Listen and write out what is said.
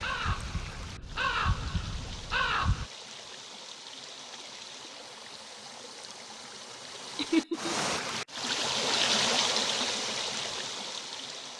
(no speech)